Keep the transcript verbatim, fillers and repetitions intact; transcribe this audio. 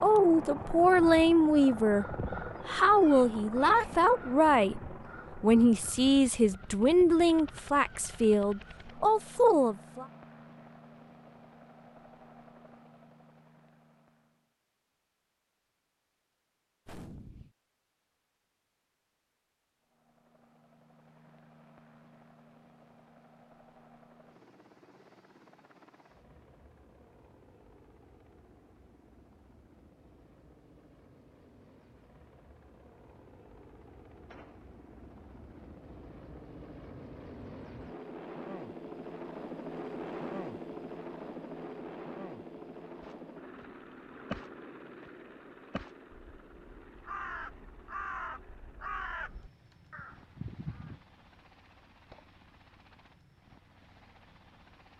Oh, the poor lame weaver. How will he laugh outright when he sees his dwindling flax field all full of flax?